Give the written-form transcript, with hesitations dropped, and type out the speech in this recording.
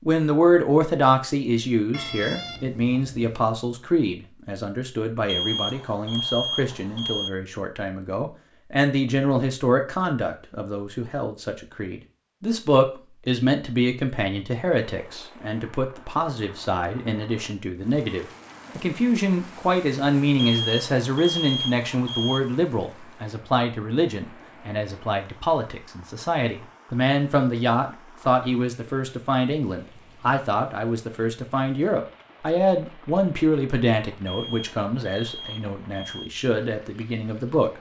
When the word orthodoxy is used here, it means the Apostles' Creed, as understood by everybody calling himself Christian until a very short time ago, and the general historic conduct of those who held such a creed. This book is meant to be a companion to heretics, and to put the positive side in addition to the negative. A confusion quite as unmeaning as this has arisen in connection with the word liberal, as applied to religion, and as applied to politics and society. The man from the yacht thought he was the first to find England. I thought I was the first to find Europe. I add one purely pedantic note, which comes, as a note naturally should, at the beginning of the book.